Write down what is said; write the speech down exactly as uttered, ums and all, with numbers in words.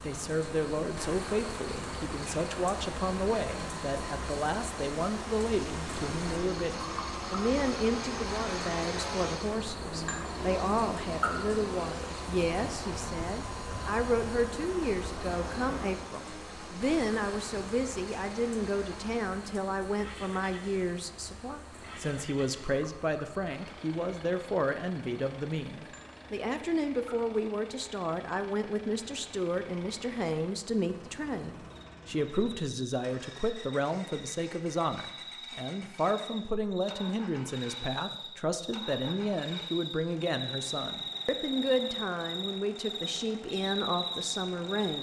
They served their Lord so faithfully, keeping such watch upon the way, that at the last they won for the lady to whom they were bidden. The men emptied the water bags for the horses. They all had a little water. Yes, he said, I wrote her two years ago, come April. Then I was so busy I didn't go to town till I went for my year's supply. Since he was praised by the frank, he was therefore envied of the mean. The afternoon before we were to start, I went with Mister Stewart and Mister Haynes to meet the train. She approved his desire to quit the realm for the sake of his honor, and, far from putting let and hindrance in his path, trusted that in the end he would bring again her son. Ripping good time when we took the sheep in off the summer rain.